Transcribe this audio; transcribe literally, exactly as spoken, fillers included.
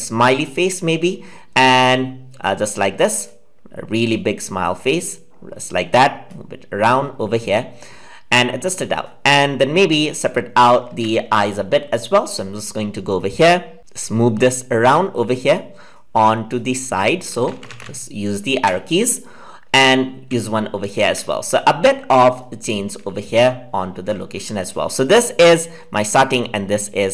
smiley face maybe, and uh, just like this, a really big smile face, just like that, move it around over here and adjust it out. And then maybe separate out the eyes a bit as well. So I'm just going to go over here, just move this around over here onto the side. So just use the arrow keys and use one over here as well. So a bit of change over here onto the location as well. So this is my starting and this is